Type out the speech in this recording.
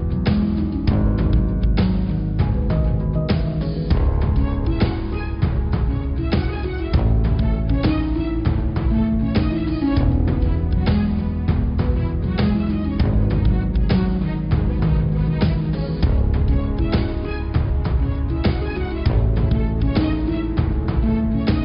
(no speech)